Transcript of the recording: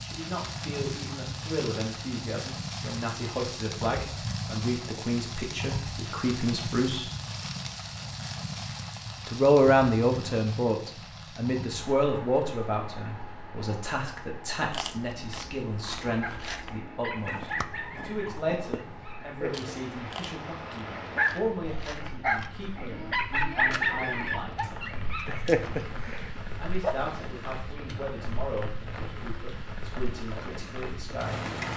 Did you not feel even a thrill of enthusiasm when Natty hoisted a flag and wreathed the Queen's picture with creeping spruce? To row around the overturned boat, amid the swirl of water about her, was a task that taxed Nettie's skill and strength to the utmost. 2 weeks later, Everett received an official property grant, formally appointing him keeper of Greenbank Island Light. I misdoubt if we'll have Queen's weather tomorrow, thought Cooper, squinting critically at the sky.